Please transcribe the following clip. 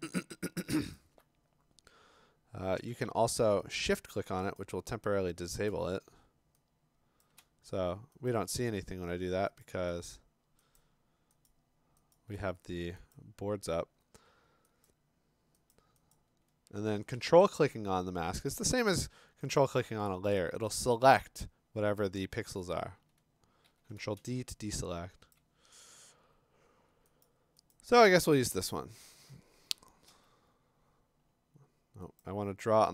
You can also shift click on it, which will temporarily disable it. So we don't see anything when I do that because we have the boards up. And then control clicking on the mask is the same as control clicking on a layer. It'll select whatever the pixels are. Control D to deselect. So I guess we'll use this one. Oh, I want to draw on